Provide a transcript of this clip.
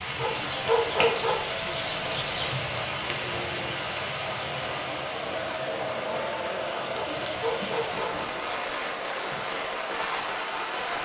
(no speech)